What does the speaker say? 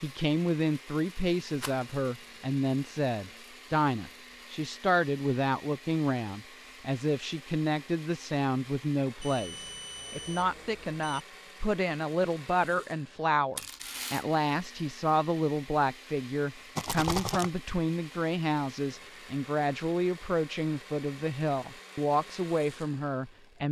He came within 3 paces of her and then said, "Dinah." She started without looking round, as if she connected the sound with no place. "If not thick enough, put in a little butter and flour." At last he saw the little black figure coming from between the gray houses and gradually approaching the foot of the hill. He walks away from her